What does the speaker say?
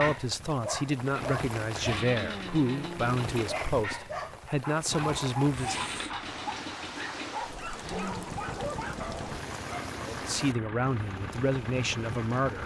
developed his thoughts, he did not recognize Javert, who, bowing to his post, had not so much as moved his... seething around him with the resignation of a martyr.